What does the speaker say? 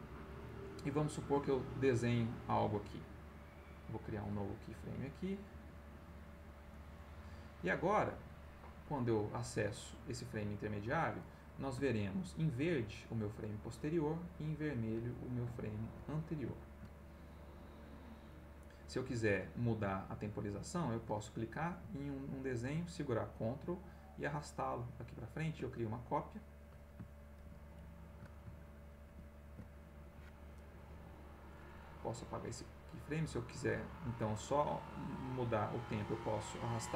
E vamos supor que eu desenho algo aqui. Vou criar um novo keyframe aqui. E agora, quando eu acesso esse frame intermediário, nós veremos em verde o meu frame posterior e em vermelho o meu frame anterior. Se eu quiser mudar a temporização, eu posso clicar em um desenho, segurar Ctrl e arrastá-lo aqui para frente. Eu crio uma cópia. Posso apagar esse keyframe. Se eu quiser então só mudar o tempo, eu posso arrastar